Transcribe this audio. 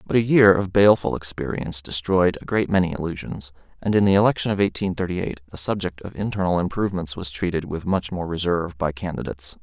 But a year of baleful experience destroyed a great many illusions, and in the election of 1838, the subject of internal improvements was treated with much more reserve by candidates.